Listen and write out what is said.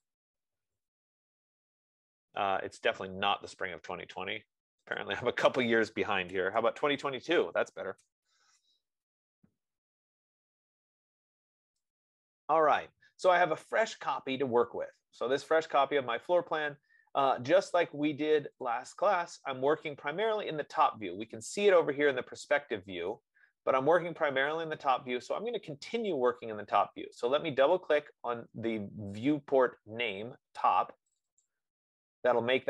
It's definitely not the spring of 2020. Apparently I'm a couple years behind here. How about 2022? That's better. All right, so I have a fresh copy to work with. So this fresh copy of my floor plan, just like we did last class, I'm working primarily in the top view. We can see it over here in the perspective view, but I'm working primarily in the top view. So I'm going to continue working in the top view. So let me double click on the viewport name, top. That'll make